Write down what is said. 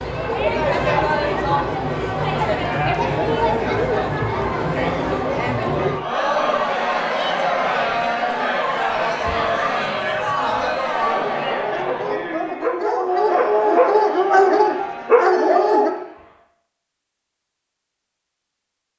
(no speech)